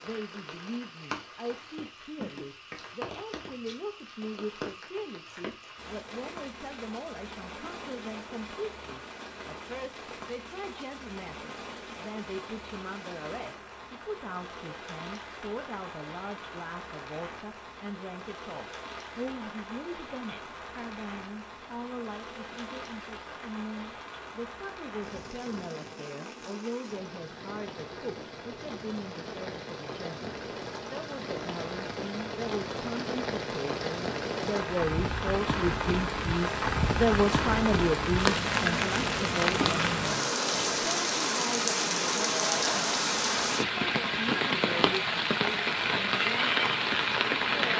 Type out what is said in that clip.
Baby, believe me, I see it clearly. The elderly look at me with hostility, but when I tell them all, I can conquer them completely. At first, they try gentle methods. Then they put him under arrest. He put out his hand, poured out a large glass of vodka, and drank it all. Oh, he's really the best, cried Diana, all alight with eager interest in a moment. The supper was a pell-mell affair, although they had hired the cook who had been in the service of a gentleman. There was a galantine, there was pungent potato, there were rissoles with green peas, there was finally a dish, and last of all lemon. Then he hauled upon the rest of the company. He told us long ago with his face shining brightly. "There